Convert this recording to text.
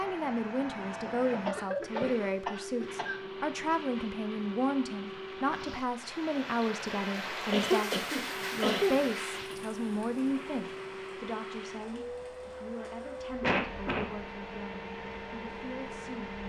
Finding that Midwinter was devoting himself to literary pursuits, our traveling companion warned him not to pass too many hours together at his desk. "Your face tells me more than you think," the doctor said. "If you are ever tempted to overwork your brain, you will feel it soon."